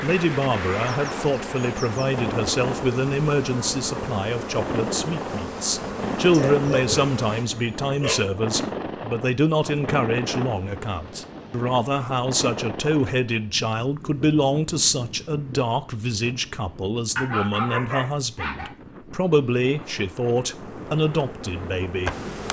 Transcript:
Lady Barbara had thoughtfully provided herself with an emergency supply of chocolate sweetmeats. Children may sometimes be time-servers, but they do not encourage long accounts. Rather, how such a tow-headed child could belong to such a dark-visaged couple as the woman and her husband. Probably, she thought, an adopted baby.